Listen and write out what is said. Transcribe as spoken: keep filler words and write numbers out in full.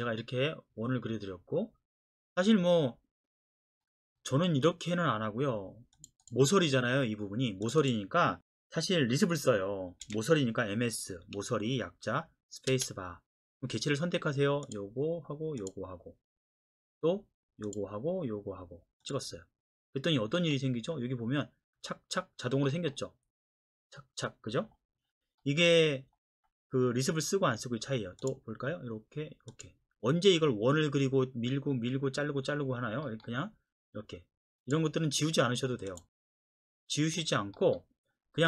제가 이렇게 원을 그려드렸고, 사실 뭐 저는 이렇게는 안 하고요. 모서리잖아요. 이 부분이 모서리니까 사실 리습을 써요. 모서리니까 엠에스 모서리 약자 스페이스바, 개체를 선택하세요. 요거 하고 요거 하고 또 요거 하고 요거 하고 찍었어요. 그랬더니 어떤 일이 생기죠? 여기 보면 착착 자동으로 생겼죠. 착착, 그죠? 이게 그 리습을 쓰고 안 쓰고의 차이예요. 또 볼까요? 이렇게 이렇게 언제 이걸 원을 그리고 밀고 밀고 자르고 자르고 하나요? 그냥 이렇게 이런 것들은 지우지 않으셔도 돼요. 지우시지 않고